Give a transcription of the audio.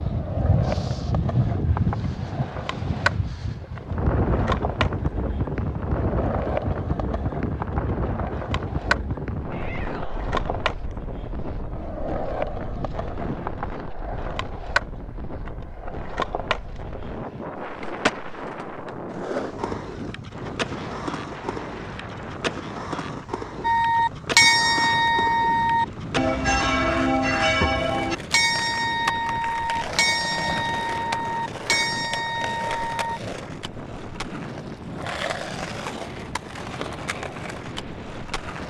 (no speech)